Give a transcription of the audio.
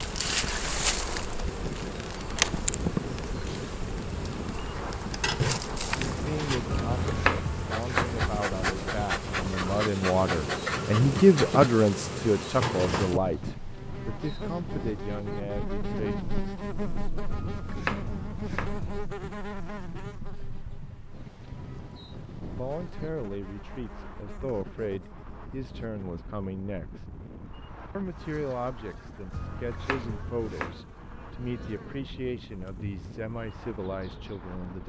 In water, and he gives utterance to a chuckle of delight. The discomfited young man voluntarily retreats as though afraid his turn was coming next. More material objects than sketches and photos to meet the appreciation of these semi-civilized children of the